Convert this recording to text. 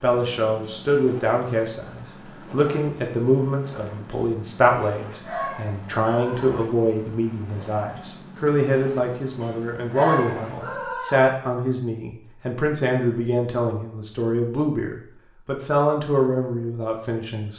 Balashov stood with downcast eyes, looking at the movements of Napoleon's stout legs and trying to avoid meeting his eyes. Curly-headed like his mother and glowing a little, sat on his knee, and Prince Andrew began telling him the story of Bluebeard, but fell into a reverie without finishing the